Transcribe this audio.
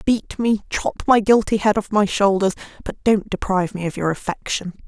beat me, chop my guilty head off my shoulders, but don't deprive me of your affection.